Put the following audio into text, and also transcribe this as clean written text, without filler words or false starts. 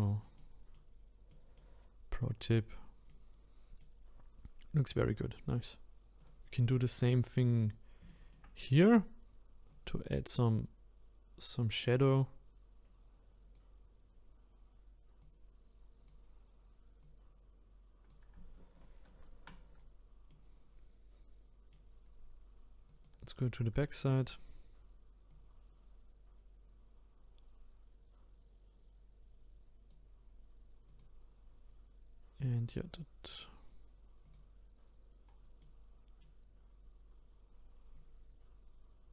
Pro tip. Looks very good. Nice. We can do the same thing here to add some shadow. Let's go to the back side. And yeah, that.